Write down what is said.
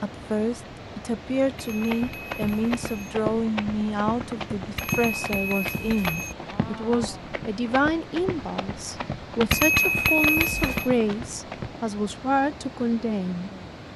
At first, it appeared to me a means of drawing me out of the distress I was in. It was a divine impulse, with such a fullness of grace as was hard to contain.